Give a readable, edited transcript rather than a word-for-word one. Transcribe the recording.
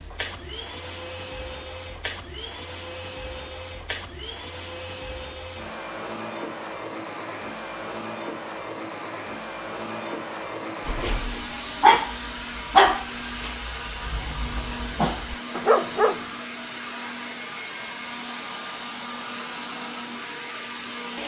(no speech)